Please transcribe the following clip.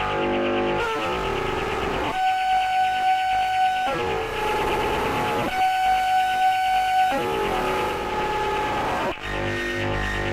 (no speech)